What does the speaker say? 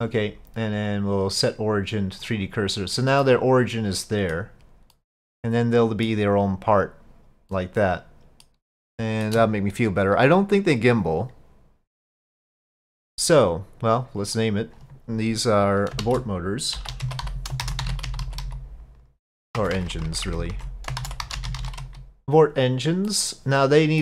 Okay, and then we'll set origin to 3D cursor. So now their origin is there. And then they'll be their own part, like that. And that'll make me feel better. I don't think they gimbal. So, well, let's name it. And these are abort motors. Or engines, really. Abort engines. Now they need